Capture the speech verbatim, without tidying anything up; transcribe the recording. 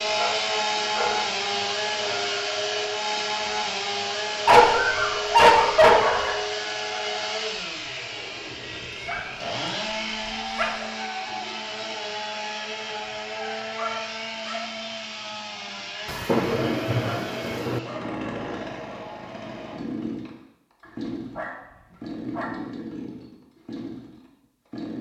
(no speech)